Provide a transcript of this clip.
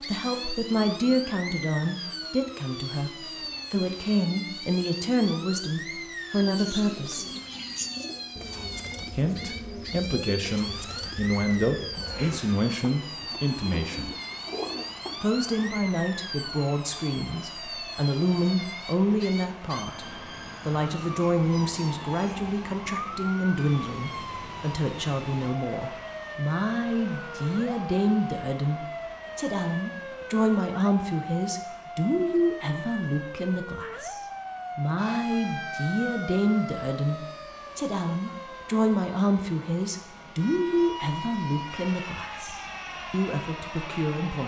The help that my dear counted on did come to her, though it came, in the eternal wisdom, for another purpose. Hint, implication, innuendo, insinuation, intimation. Closed in by night with broad screens, and illumined only in that part, the light of the drawing-room seems gradually contracting and dwindling, until it shall be no more. "My dear Dame Durden," said Alan, drawing my arm through his, "do you ever look in the glass?" "My dear Dame Durden," said Alan, drawing my arm through his, "do you ever look in the glass?" You effort to procure employment.